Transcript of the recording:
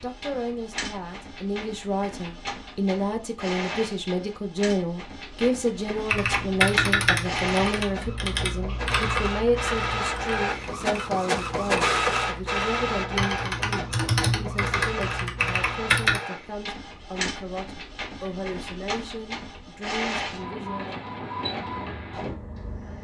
Dr. Ernest Hart, an English writer, in an article in the British Medical Journal, gives a general explanation of the phenomena of hypnotism, which we may accept as true so far as it goes, but which is evidently incomplete, insensibility by pressing of the thumb on the carotid, or hallucination, dreams and visions.